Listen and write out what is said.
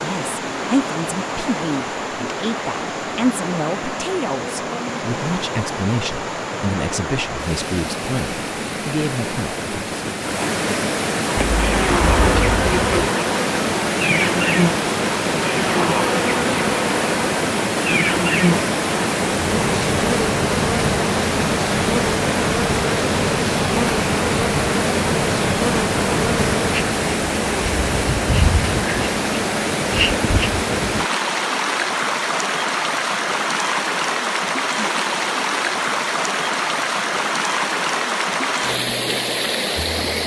Yes, I found some peewee and ate that, and some little potatoes. With much explanation and an exhibition of Miss Greaves' plan, he gave him a penny.